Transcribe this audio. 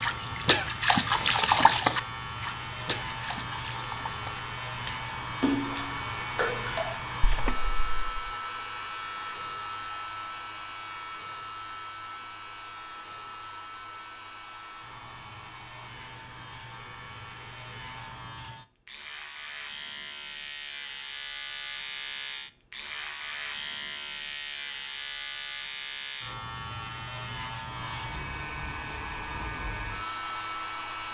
(no speech)